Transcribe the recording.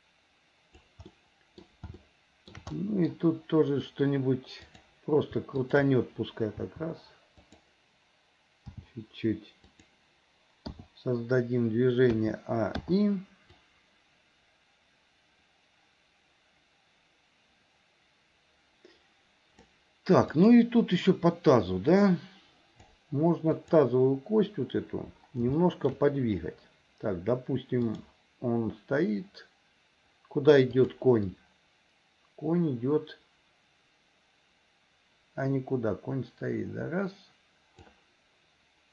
Ну и тут тоже что-нибудь просто крутанет, пускай как раз. Чуть-чуть создадим движение АИ. Так, ну и тут еще по тазу, да? Можно тазовую кость вот эту немножко подвигать. Так, допустим, он стоит. Куда идет конь? Конь идет, а никуда. Конь стоит, да, раз.